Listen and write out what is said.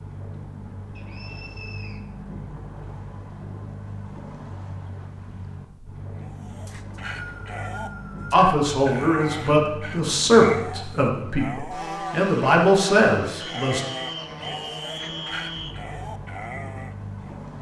Office holder is but the servant of the people. And the Bible says,